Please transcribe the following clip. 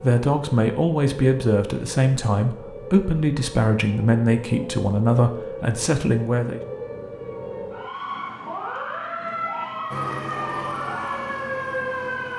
Their dogs may always be observed at the same time, openly disparaging the men they keep to one another and settling where they...